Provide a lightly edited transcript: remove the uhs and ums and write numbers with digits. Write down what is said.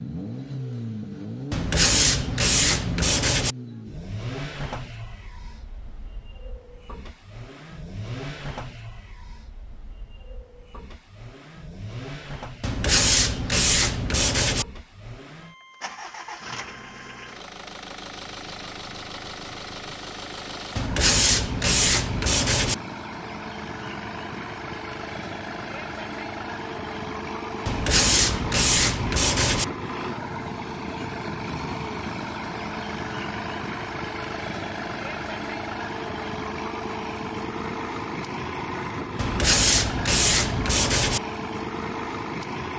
(no speech)